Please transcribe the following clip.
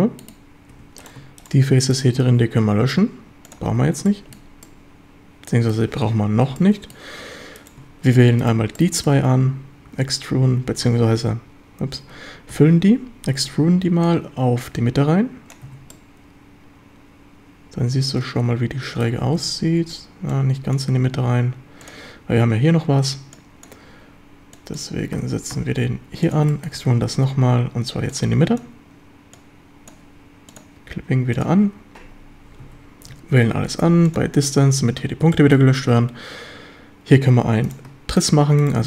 Die Faces hier drin, die können wir löschen. Brauchen wir jetzt nicht. Beziehungsweise brauchen wir noch nicht. Wir wählen einmal die zwei an, extruden, beziehungsweise füllen die, extruden die mal auf die Mitte rein. Dann siehst du schon mal, wie die Schräge aussieht. Ja, nicht ganz in die Mitte rein. Aber wir haben ja hier noch was. Deswegen setzen wir den hier an, extruden das nochmal und zwar jetzt in die Mitte. Clipping wieder an. Wählen alles an, bei Distance, damit hier die Punkte wieder gelöscht werden. Hier können wir ein Triss machen, also